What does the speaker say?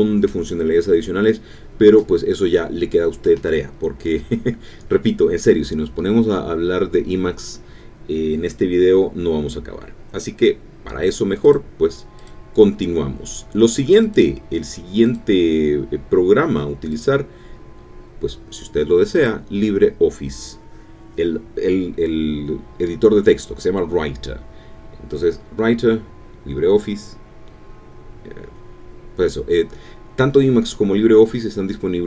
de funcionalidades adicionales, pero pues eso ya le queda a usted tarea, porque repito, en serio, si nos ponemos a hablar de Emacs en este video no vamos a acabar. Así que para eso mejor pues continuamos. El siguiente programa a utilizar, pues si usted lo desea, LibreOffice, el editor de texto que se llama Writer. Entonces Writer, LibreOffice, pues eso, tanto Emacs como LibreOffice están disponibles